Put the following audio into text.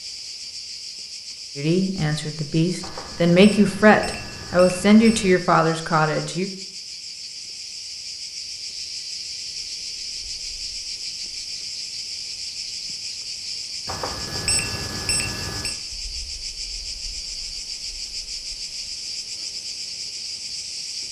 "Beauty," answered the beast, "then make you fret. I will send you to your father's cottage.